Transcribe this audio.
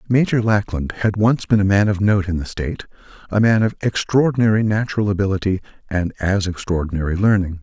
Major Lackland had once been a man of note in the state, a man of extraordinary natural ability and as extraordinary learning.